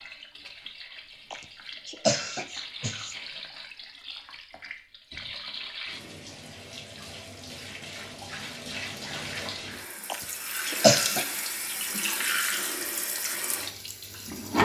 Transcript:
(no speech)